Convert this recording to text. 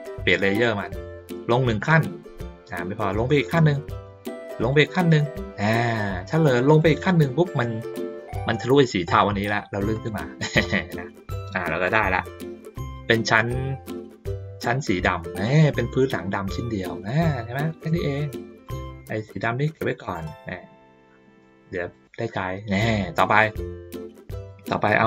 เปลี่ยนเลเยอร์มันลง1ขั้นไม่พอลงไปอีกขั้นหนึ่งถ้าเลยลงไปอีกขั้นหนึ่งปุ๊บมันทะลุไปสีเทาอันนี้ละเราลื่นขึ้นมาเราก็ได้ละเป็นชั้นสีดำเป็นพื้นหลังดำชิ้นเดียวใช่ไหมแค่นี้เองไอ้สีดำนี่เก็บไว้ก่อนเดี๋ยวได้ใจต่อไปเอา